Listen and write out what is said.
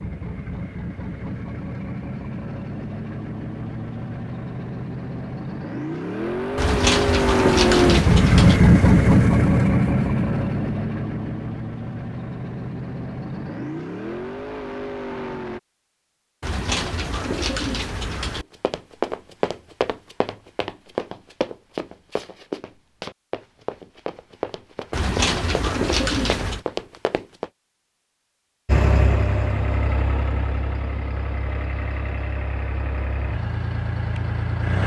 (no speech)